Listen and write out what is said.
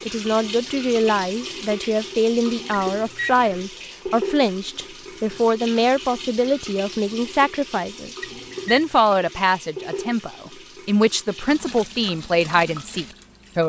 It is not good to realize that you have failed in the hour of trial, or flinched before the mere possibility of making sacrifices. Then followed a passage a tempo in which the principal theme played hide and seek.